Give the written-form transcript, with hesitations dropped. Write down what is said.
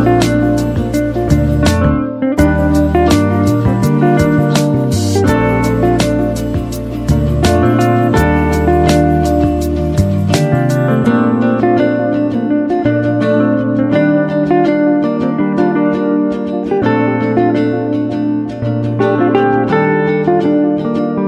(no speech)